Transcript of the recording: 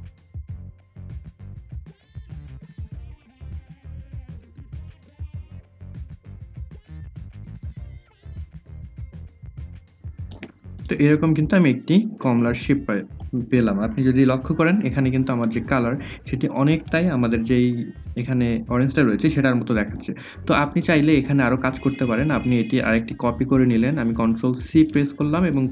তো এরকম কিন্তু আমি একটি কমলার শেপ পেলাম। আপনি যদি লক্ষ্য করেন এখানে কিন্তু আমার যে কালার সেটি অনেকটাই আমাদের যেই এখানে অরেঞ্জটা রয়েছে সেটার মতো দেখাচ্ছে। তো আপনি চাইলে এখানে আরও কাজ করতে পারেন। আপনি এটি আরেকটি কপি করে নিলেন, আমি Ctrl+C প্রেস করলাম এবং